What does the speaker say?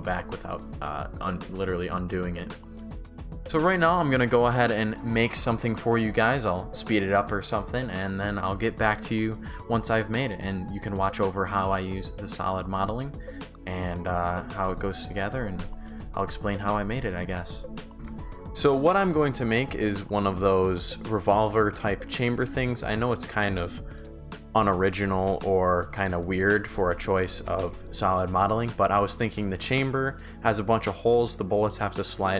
back without literally undoing it. So right now I'm gonna go ahead and make something for you guys. I'll speed it up or something, and then I'll get back to you once I've made it, and you can watch over how I use the solid modeling and how it goes together, and I'll explain how I made it, I guess. So what I'm going to make is one of those revolver type chamber things. I know it's kind of unoriginal or kind of weird for a choice of solid modeling, but I was thinking the chamber has a bunch of holes the bullets have to slide